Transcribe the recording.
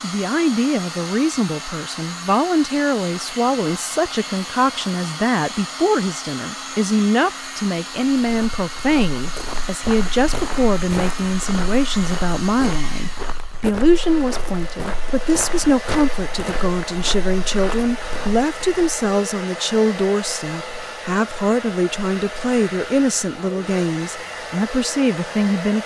The idea of a reasonable person voluntarily swallowing such a concoction as that before his dinner is enough to make any man profane, as he had just before been making insinuations about my line. The allusion was pointed, but this was no comfort to the gaunt and shivering children, left to themselves on the chill doorstep, half-heartedly trying to play their innocent little games. I perceived the thing had been